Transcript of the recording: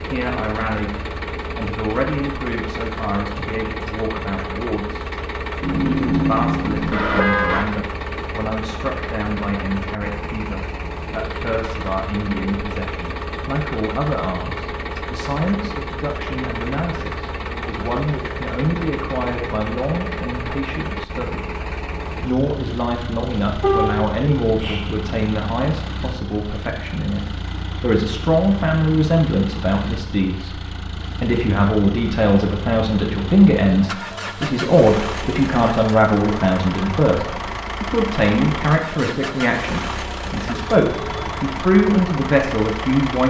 Here I rallied, and had already improved so far as to be able to walk about the wards, keeping fast a little upon the verandah, when I was struck down by enteric fever, that curse of our Indian possession. Like all other arts, the science of deduction and analysis is one which can only be acquired by long and patient study, nor is life long enough to allow any mortal to attain the highest possible perfection in it. There is a strong family resemblance about misdeeds, and if you have all the details of 1,000 at your finger ends, it is odd that you can't unravel the 1,01st, to obtain the characteristic reaction. As he spoke, he threw into the vessel a huge white